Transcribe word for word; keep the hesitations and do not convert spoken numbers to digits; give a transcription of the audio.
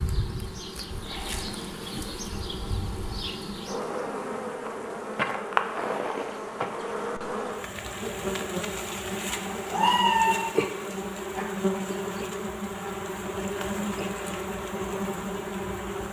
(no speech)